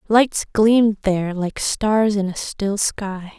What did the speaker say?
Lights gleamed there like stars in a still sky.